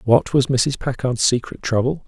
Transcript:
What was Mrs. Packard's secret trouble?